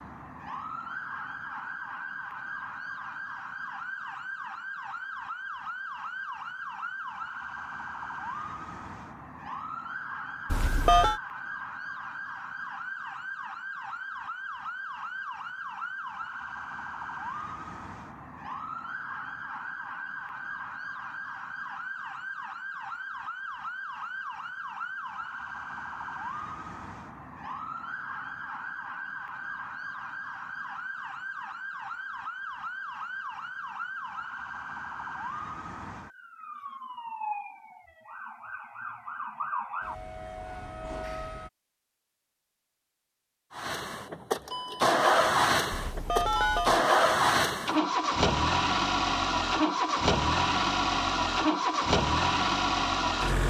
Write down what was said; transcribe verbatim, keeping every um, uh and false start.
You